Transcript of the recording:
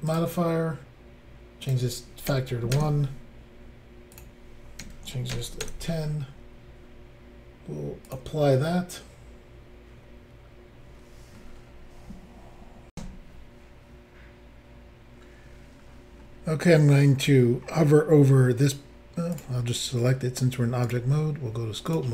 modifier, change this factor to 1, change this to 10. We'll apply that. Okay, I'm going to hover over this. I'll just select it since we're in object mode. We'll go to scope mode.